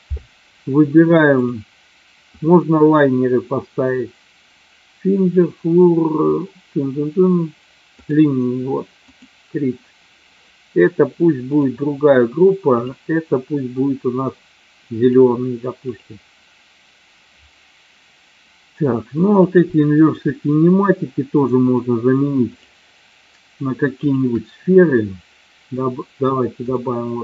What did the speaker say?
Выбираем. Можно лайнеры поставить. Финдер, флур, линии. Вот. Крит. Это пусть будет другая группа. Это пусть будет у нас зеленый, допустим. Так, ну вот эти инверсы кинематики тоже можно заменить на какие-нибудь сферы. Давайте добавим